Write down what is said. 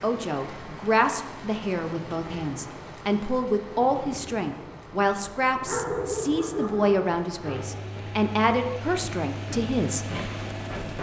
Ocho grasped the hair with both hands and pulled with all his strength, while Scraps seized the boy around his waist and added her strength to his.